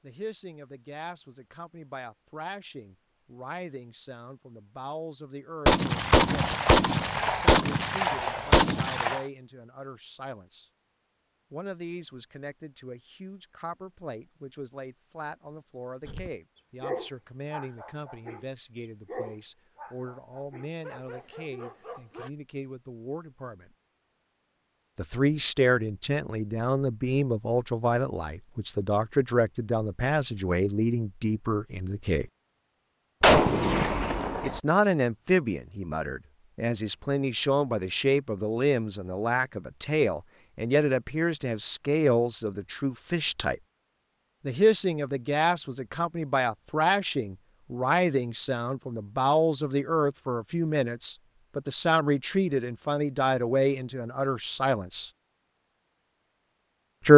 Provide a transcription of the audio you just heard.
The hissing of the gas was accompanied by a thrashing, writhing sound from the bowels of the earth. The sound retreated and died away into an utter silence. One of these was connected to a huge copper plate which was laid flat on the floor of the cave. The officer commanding the company investigated the place, ordered all men out of the cave, and communicated with the War Department. The three stared intently down the beam of ultraviolet light, which the doctor directed down the passageway leading deeper into the cave. "It's not an amphibian," he muttered, as is plainly shown by the shape of the limbs and the lack of a tail, and yet it appears to have scales of the true fish type. The hissing of the gas was accompanied by a thrashing, writhing sound from the bowels of the earth for a few minutes, but the sound retreated and finally died away into an utter silence.